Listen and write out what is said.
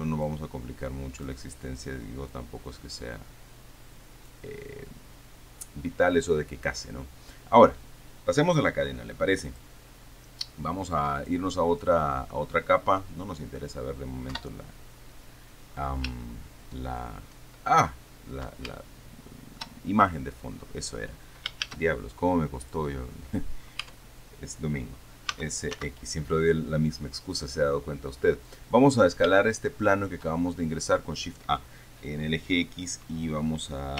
no vamos a complicar mucho la existencia. Digo, tampoco es que sea vital eso de que case, ¿no? Ahora, pasemos a la cadena, ¿le parece? Vamos a irnos a otra capa. No nos interesa ver de momento la imagen de fondo. Eso era. Diablos, cómo me costó yo. Es domingo. SX, siempre doy la misma excusa, se ha dado cuenta usted. Vamos a escalar este plano que acabamos de ingresar con Shift A en el eje X y vamos a